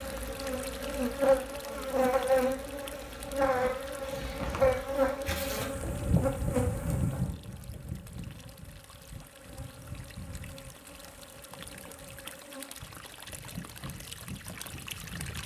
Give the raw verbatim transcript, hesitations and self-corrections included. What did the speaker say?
(no speech)